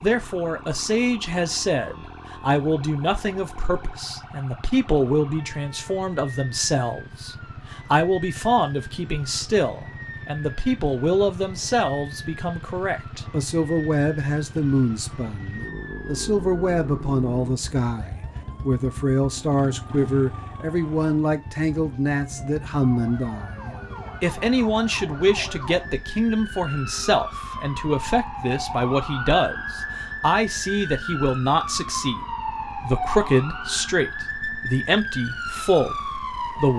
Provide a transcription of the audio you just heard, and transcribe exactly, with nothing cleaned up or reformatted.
Therefore a sage has said, I will do nothing of purpose, and the people will be transformed of themselves. I will be fond of keeping still, and the people will of themselves become correct. A silver web has the moon spun, a silver web upon all the sky, where the frail stars quiver, every one like tangled gnats that hum and die. If anyone should wish to get the kingdom for himself, and to effect this by what he does, I see that he will not succeed. The crooked, straight, the empty, full,